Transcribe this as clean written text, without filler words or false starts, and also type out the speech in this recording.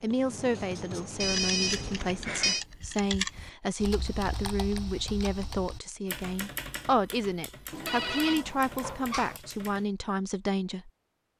Emil surveyed the little ceremony with complacency, saying, as he looked about the room which he never thought to see again, "Odd, isn't it, how clearly trifles come back to one in times of danger?